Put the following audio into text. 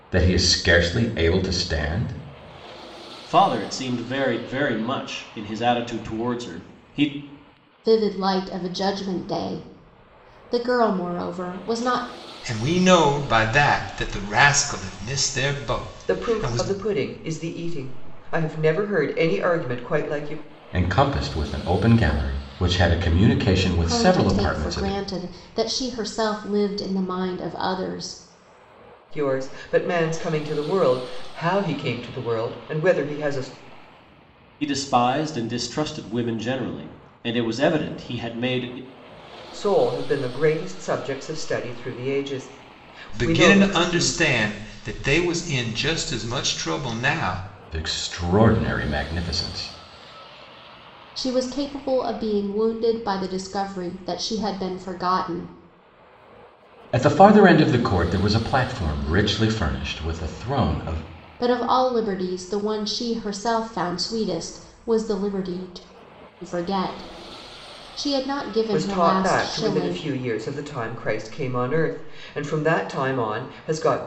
that he is scarcely able to stand? Father, it seemed very, very much in his attitude towards her. Vivid light of a judgment day. The girl, moreover, was not... And we know by that the rascal had missed their boat. The proof of the pudding is the eating. I have never heard any argument quite like you. Encompassed with an open gallery, which had a communication with several apartments of it. Granted that she herself lived in the mind of others. Yours, but man's coming to the world, how he came to the world, and whether he has a... He despised and distrusted women generally, and it was evident he had made... Soul have been the greatest subjects of study through the ages. Beginning to understand that they was in just as much trouble now. Extraordinary magnificence. She was capable of being wounded by the discovery that she had been forgotten. At the farther end of the court there was a platform richly furnished with a throne of... But of all liberties, the one she herself found sweetest was the liberty to forget. She had not given her last shilling. Was taught that within a few years of the time Christ came on earth, and from that time on has got